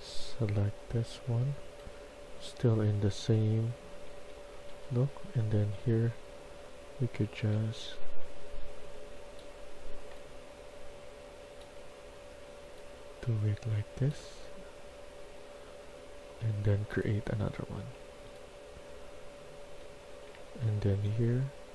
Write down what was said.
select this one, still in the same look, and then here we could just do it like this, and then create another one, and then here